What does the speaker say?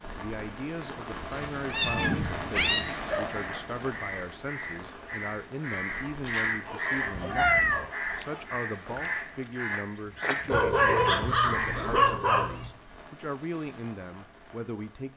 The ideas of the primary qualities of things, which are discovered by our senses, and are in them even when we perceive them not, such are the bulk, figure, number, situation, and motion of the parts of bodies, which are really in them, whether we take